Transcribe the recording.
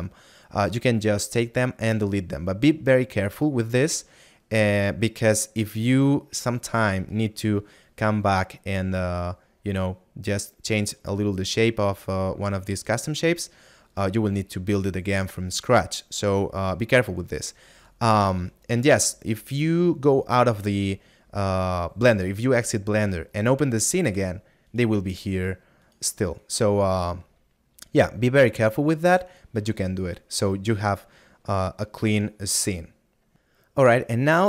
You can just take them and delete them, but be very careful with this because if you sometime need to come back and you know, just change a little the shape of one of these custom shapes, you will need to build it again from scratch. So be careful with this. And yes, if you go out of the Blender, if you exit Blender and open the scene again, they will be here still. So yeah, be very careful with that, but you can do it. So you have a clean scene. All right, and now